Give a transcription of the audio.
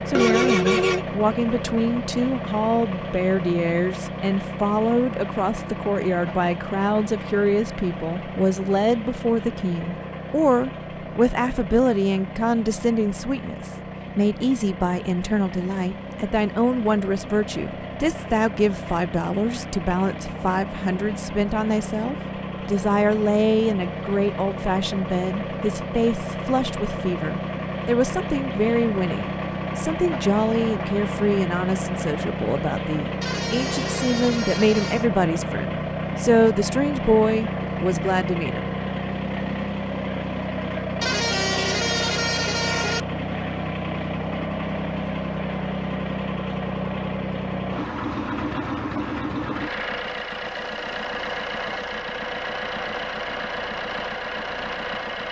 Maximilian, walking between two halberdiers and followed across the courtyard by crowds of curious people, was led before the king, or, with affability and condescending sweetness, made easy by internal delight at thine own wondrous virtue, didst thou give $5 to balance 500 spent on thyself? Desire lay in a great old-fashioned bed, his face flushed with fever. There was something very winning, something jolly and carefree and honest and sociable about the ancient seaman that made him everybody's friend. So the strange boy was glad to meet him.